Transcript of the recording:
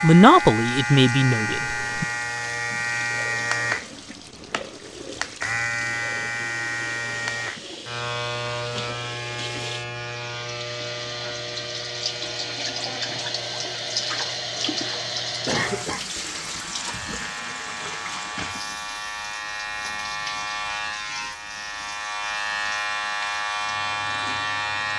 Monopoly, it may be noted.